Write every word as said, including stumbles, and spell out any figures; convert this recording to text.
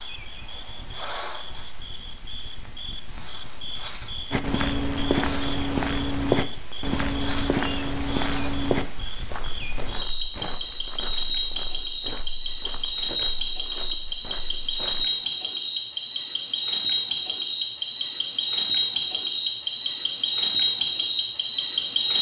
(no speech)